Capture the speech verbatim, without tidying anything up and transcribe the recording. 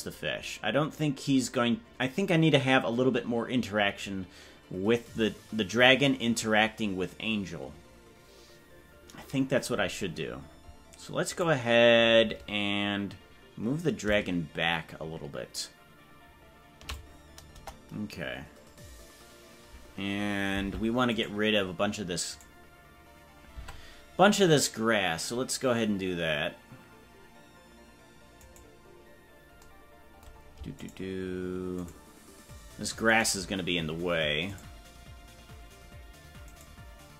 the fish. I don't think he's going... I think I need to have a little bit more interaction with the, the dragon interacting with Angel. I think that's what I should do. So let's go ahead and move the dragon back a little bit. Okay. And we want to get rid of a bunch of this... bunch of this grass, so let's go ahead and do that. Do, do, do. This grass is going to be in the way.